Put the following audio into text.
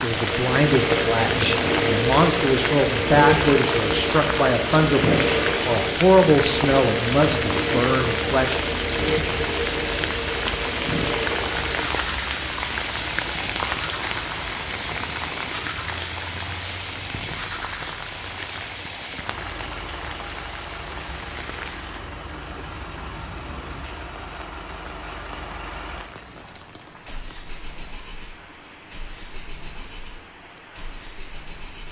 There's a blinding flash. The monster is hurled backward as though struck by a thunderbolt, while a horrible smell of musty, burned flesh.